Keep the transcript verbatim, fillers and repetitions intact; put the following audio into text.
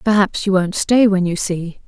Perhaps you won't stay when you see